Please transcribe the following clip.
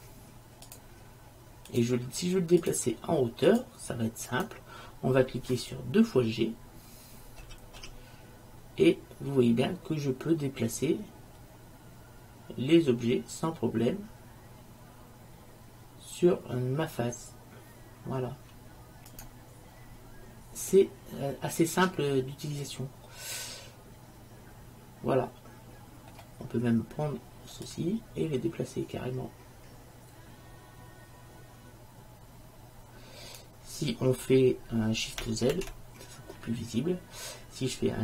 Et si je veux le déplacer en hauteur, ça va être simple. On va cliquer sur 2 fois G. Et vous voyez bien que je peux déplacer les objets sans problème sur ma face. Voilà. C'est assez simple d'utilisation. Voilà. On peut même prendre ceci et les déplacer carrément. Si on fait un Shift Z, c'est beaucoup plus visible. Si je fais un